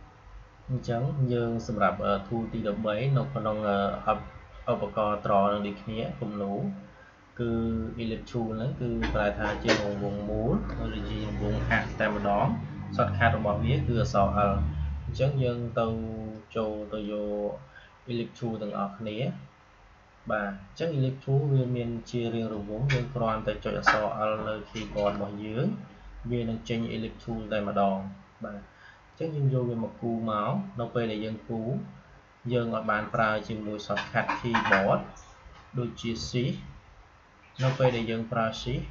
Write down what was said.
chẳng nhưng sầm rạp thu ti đập mấy nó còn đangอุปกรณ์ตรอในนี้ผมรู้คืออิเล็กทรูนั่นคือปลายทางเชื่อมวงมูลหรือจีวงหักแต่มาด้อมสอดขาดของบางวิคือสอจังยังตัวโจตัวโยอิเล็กทรูต่างออกนี้บ่าจังอิเล็กทรูเวียนเมียนเชียเรียงรูวงยังกรอนแต่โจสอเลยคีย์บอร์ดบ่อยเยอะเวียนจังอิเล็กทรูแต่มาด้อมบ่าจังยังโยเวียนมากูเมาส์เราไปในยังกูยังออกบานปลายจิมวยสอดขัดคีย์บอร์ดโดยจีซีเราไปในยังปลาซี